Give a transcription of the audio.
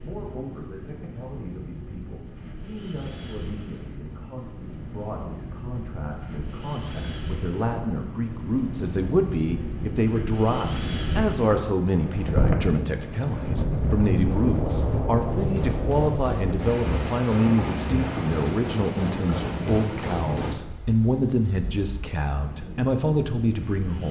Moreover, the technicalities of these people may not so immediately and constantly brought into contrast and contact with their Latin or Greek roots as they would be if they were derived, as are so many Petrite German technicalities, from native roots, are free to qualify and develop a final meaning distinct from their original intention. Old cows, and one of them had just calved, and my father told me to bring her home.